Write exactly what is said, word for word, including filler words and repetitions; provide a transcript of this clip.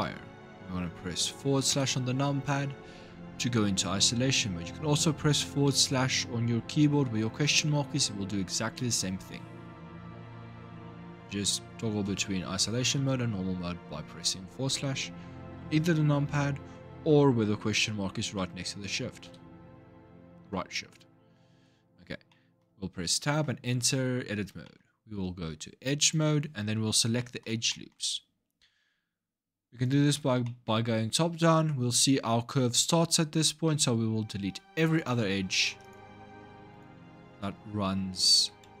fire. You want to press forward slash on the numpad to go into isolation mode. You can also press forward slash on your keyboard where your question mark is. It will do exactly the same thing. Just toggle between isolation mode and normal mode by pressing forward slash, either the numpad or where the question mark is right next to the shift. Right shift. Okay. We'll press tab and enter edit mode. We will go to edge mode and then we'll select the edge loops. We can do this by, by going top down. We'll see our curve starts at this point, so we will delete every other edge that runs